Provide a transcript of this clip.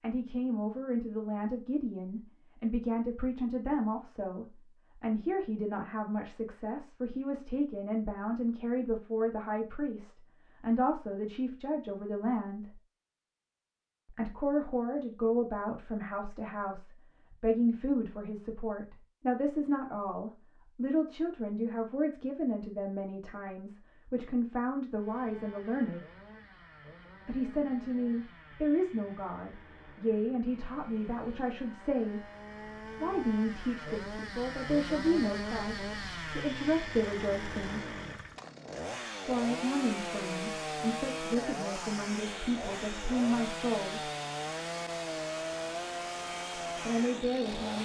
And he came over into the land of Gideon, and began to preach unto them also. And here he did not have much success, for he was taken and bound and carried before the high priest, and also the chief judge over the land. And Korihor did go about from house to house, begging food for his support. Now this is not all. Little children do have words given unto them many times, which confound the wise and the learned. And he said unto me, There is no God. Yea, and he taught me that which I should say. Why do ye teach this people that there shall be no Christ, to interrupt their rejoicing? For I am infirm, and such wickedness among this people does pain my soul. But I may bear with my